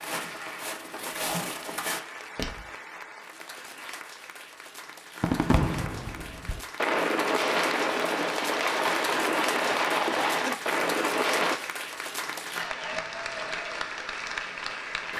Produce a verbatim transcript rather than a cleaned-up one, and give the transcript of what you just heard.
(no speech)